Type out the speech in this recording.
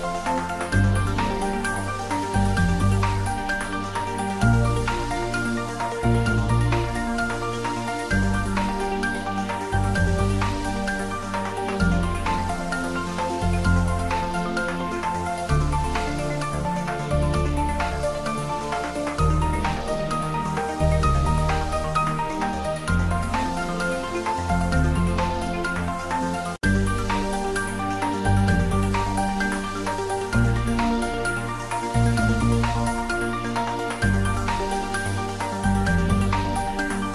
(no speech)